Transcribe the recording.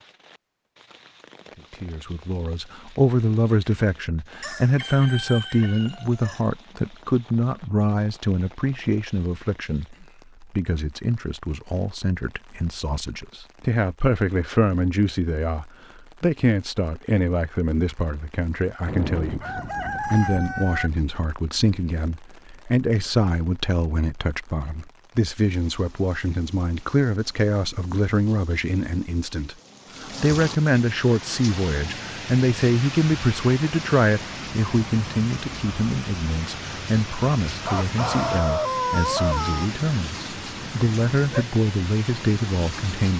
Tears with Laura's over the lover's defection, and had found herself dealing with a heart that could not rise to an appreciation of affliction, because its interest was all centered in sausages. See how perfectly firm and juicy they are. They can't start any like them in this part of the country, I can tell you. And then Washington's heart would sink again, and a sigh would tell when it touched bottom. This vision swept Washington's mind clear of its chaos of glittering rubbish in an instant. They recommend a short sea voyage, and they say he can be persuaded to try it if we continue to keep him in ignorance and promise to let him see Elle as soon as he returns. The letter that bore the latest date of all contained